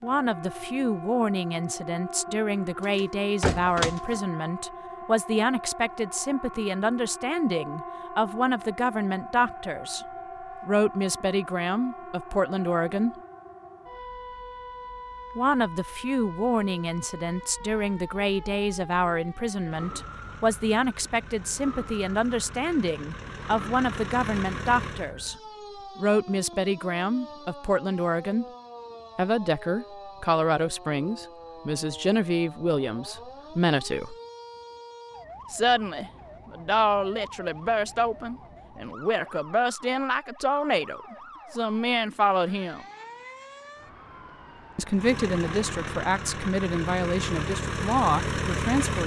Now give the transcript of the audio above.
One of the few warning incidents during the grey days of our imprisonment was the unexpected sympathy and understanding of one of the government doctors, wrote Miss Betty Graham of Portland, Oregon. One of the few warning incidents during the grey days of our imprisonment was the unexpected sympathy and understanding of one of the government doctors, wrote Miss Betty Graham of Portland, Oregon. Eva Decker, Colorado Springs. Mrs. Genevieve Williams, Manitou. Suddenly, the door literally burst open, and Whitaker burst in like a tornado. Some men followed him. He was convicted in the district for acts committed in violation of district law, were transported